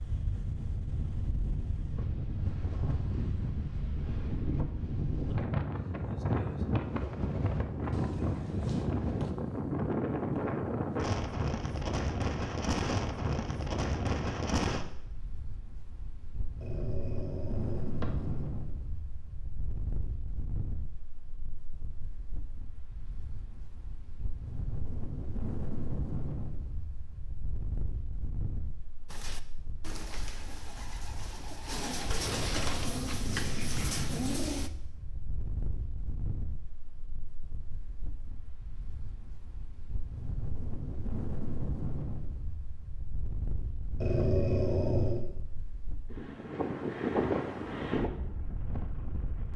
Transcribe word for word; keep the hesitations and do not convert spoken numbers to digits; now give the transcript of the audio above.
(no speech)